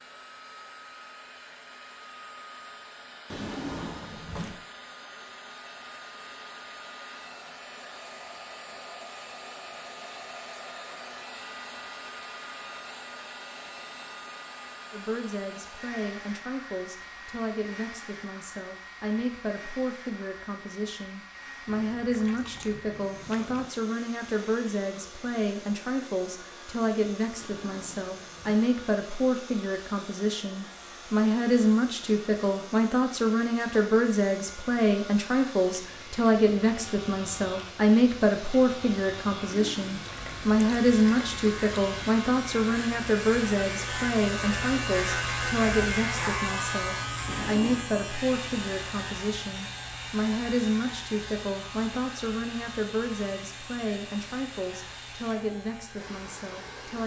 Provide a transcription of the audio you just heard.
The birds' eggs, prey, and trifles, till I get vexed with myself. I make but a poor figure at composition. My head is much too fickle. My thoughts are running after birds' eggs, play, and trifles, till I get vexed with myself. I make but a poor figure at composition. My head is much too fickle. My thoughts are running after birds' eggs, play, and trifles, till I get vexed with myself. I make but a poor figure at composition. My head is much too fickle. My thoughts are running after birds' eggs, play, and trifles, till I get vexed with myself. I make but a poor figure at composition. My head is much too fickle. My thoughts are running after birds' eggs, play, and trifles, till I get vexed with myself.